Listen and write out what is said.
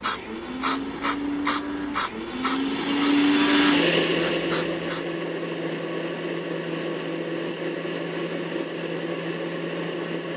(no speech)